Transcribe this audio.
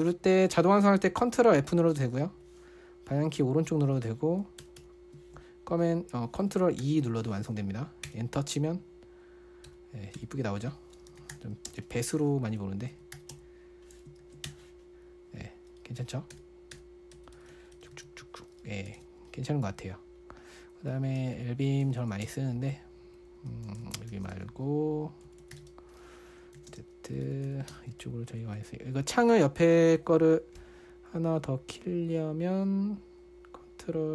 누를 때 자동 완성할 때 컨트롤 F 눌러도 되고요. 방향키 오른쪽 눌러도 되고 컨트롤 E 눌러도 완성됩니다. 엔터 치면 이쁘게 나오죠. 좀 이제 배수로 많이 보는데 괜찮죠? 쭉쭉쭉쭉 괜찮은 것 같아요. 그 다음에 엘빔 저는 많이 쓰는데 여기 말고 Z 이쪽으로 저희가 많이 써요. 이거 창을 옆에 거를 하나 더 키려면 컨트롤